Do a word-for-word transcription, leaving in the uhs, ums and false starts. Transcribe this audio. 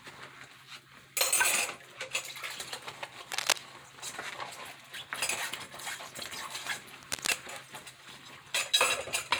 (no speech)